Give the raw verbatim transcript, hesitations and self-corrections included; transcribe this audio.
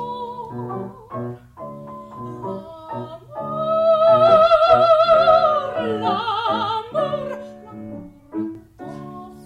(no speech)